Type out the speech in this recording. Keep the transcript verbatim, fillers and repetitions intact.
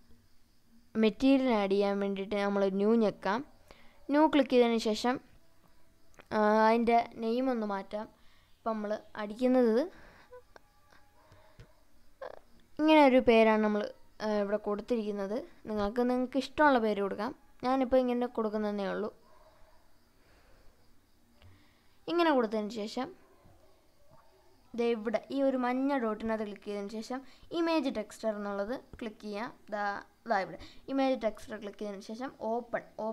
Material add ചെയ്യാൻ വേണ്ടിയിട്ട് നമ്മൾ ന്യൂ ഞെക്കാം. ന്യൂ ക്ലിക്ക് ചെയ്തതിന് ശേഷം അതിൻ്റെ നെയിം ഒന്ന് മാറ്റാം. ഇപ്പം നമ്മൾ അടിക്കുന്നത് ഇങ്ങനെ ഒരു പേരാണ് നമ്മൾ ഇവിടെ കൊടുത്തിരിക്കുന്നത്. നിങ്ങൾക്ക് നിങ്ങൾക്ക് ഇഷ്ടമുള്ള പേര് കൊടുക്കാം. ഞാനിപ്പോൾ ഇങ്ങനെ കൊടുക്കുന്നതേ ഉള്ളൂ. ഇങ്ങനെ കൊടുത്തതിന് ശേഷം ദേ ഇവിടെ ഈ ഒരു മഞ്ഞ ഡോട്ടിനകത്ത് ക്ലിക്ക് ചെയ്തതിന് ശേഷം ഇമേജ് ടെക്സ്റ്റർ എന്നുള്ളത് ക്ലിക്ക് ചെയ്യാം. ദാ ദാ ഇവിടെ ഇമേജ് ടെക്സ്റ്റർ ക്ലിക്ക് ചെയ്തതിന് ശേഷം ഓപ്പൺ